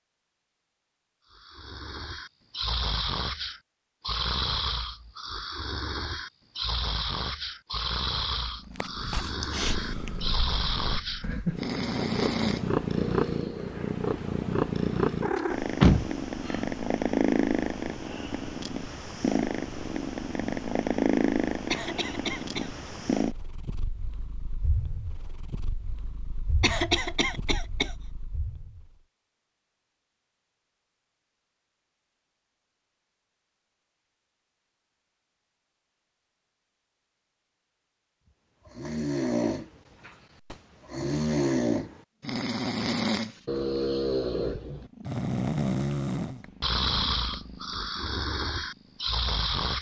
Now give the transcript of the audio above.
(no speech)